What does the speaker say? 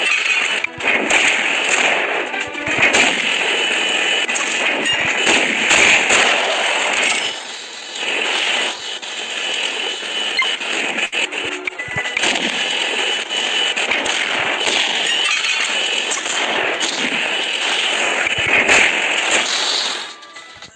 (no speech)